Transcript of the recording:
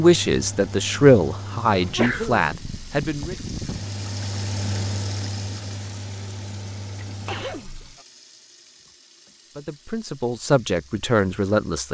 wishes that the shrill, high G-flat had been written. But the principal subject returns relentlessly.